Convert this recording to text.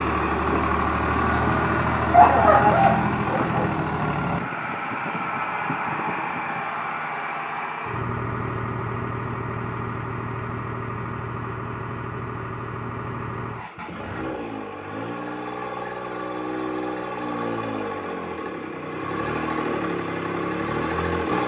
(no speech)